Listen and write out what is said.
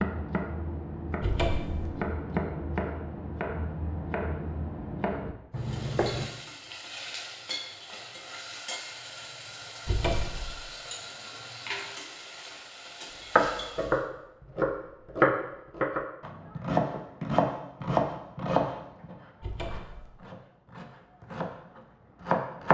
(no speech)